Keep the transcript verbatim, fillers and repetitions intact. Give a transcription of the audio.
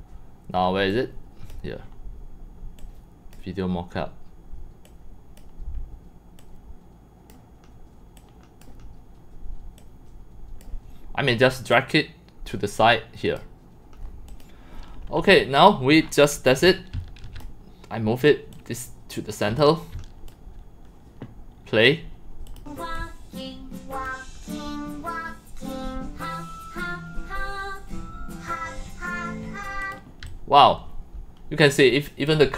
Now where is it? Here. Video mockup. I mean, just drag it to the side here. Okay, now we just test it. I move it this to the center. Play. Walking, walking, walking, hop, hop, hop, hop, hop, hop. Wow, you can see if even the